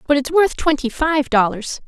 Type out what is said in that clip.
but it's worth $25.